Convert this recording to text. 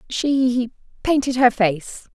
She painted her face.